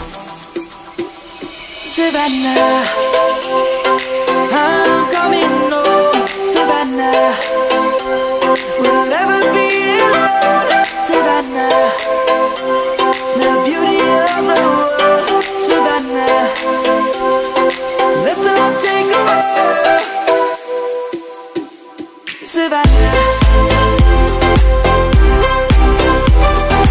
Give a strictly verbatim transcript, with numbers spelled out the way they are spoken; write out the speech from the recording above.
Savannah, I'm coming home. Savannah, we'll never be alone. Savannah, the beauty of the world. Savannah, let's all take a walk. Savannah.